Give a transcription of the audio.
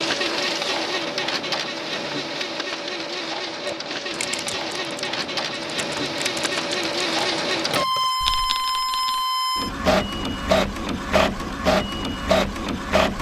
(no speech)